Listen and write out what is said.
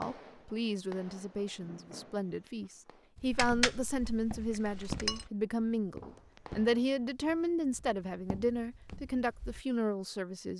Pleased with anticipations of a splendid feast, he found that the sentiments of his Majesty had become mingled, and that he had determined, instead of having a dinner, to conduct the funeral services